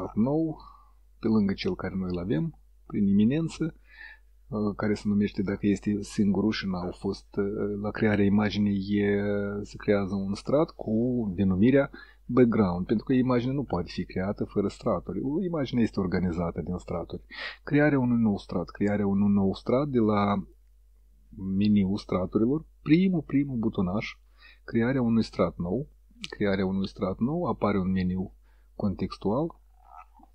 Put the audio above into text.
nou, pe lângă cel care noi îl avem, prin iminență, care se numește, dacă este singurușina, au fost la crearea imaginii, se creează un strat cu denumirea background, pentru că imaginea nu poate fi creată fără straturi. Imaginea este organizată din straturi. Crearea unui nou strat de la meniul straturilor, primul butonaș, crearea unui strat nou, apare un meniu contextual,